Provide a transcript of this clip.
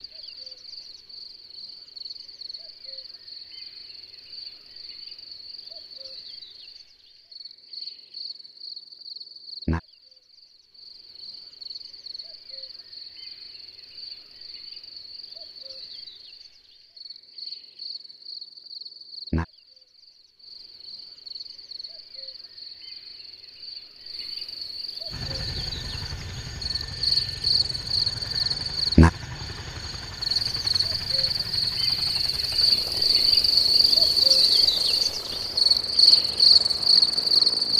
(no speech)